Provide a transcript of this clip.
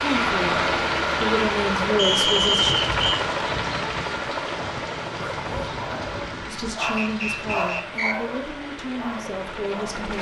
The little man's voice was just chanting his call, and the little man turned himself toward his companion.